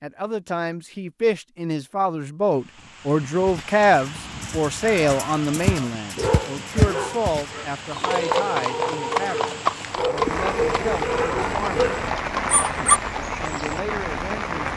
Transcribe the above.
At other times, he fished in his father's boat or drove calves for sale on the mainland, or cured salt after high tide in the caverns, or collected kelp for the farmers. And the later adventures